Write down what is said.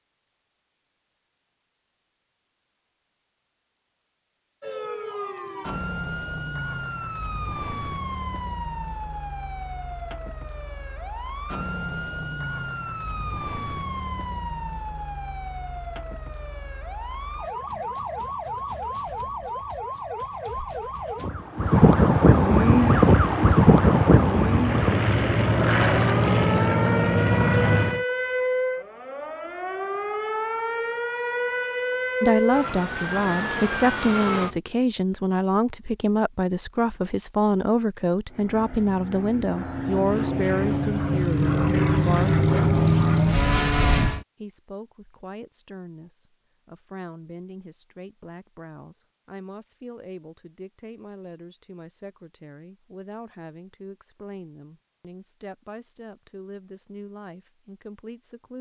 And I love Dr. Rob, excepting on those occasions when I long to pick him up by the scruff of his fawn overcoat and drop him out of the window. Yours very sincerely, Mark. He spoke with quiet sternness, a frown bending his straight black brows. I must feel able to dictate my letters to my secretary without having to explain them. Step by step to live this new life in complete seclusion.